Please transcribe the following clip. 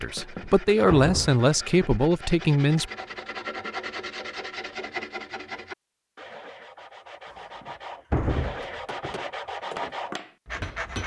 but they are less and less capable of taking men's